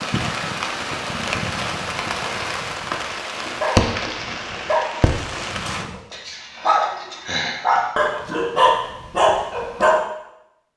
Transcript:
(no speech)